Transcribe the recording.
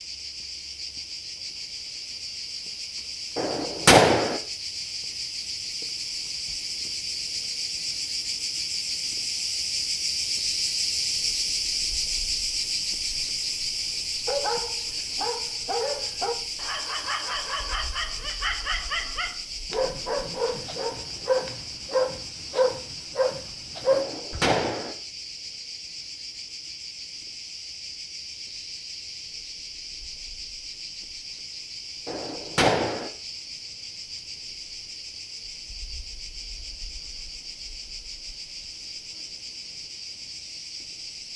(no speech)